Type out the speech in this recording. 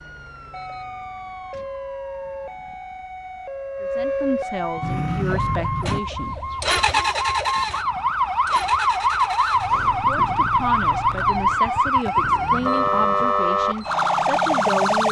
Present themselves in pure speculation. Forced upon us by the necessity of explaining observations such as those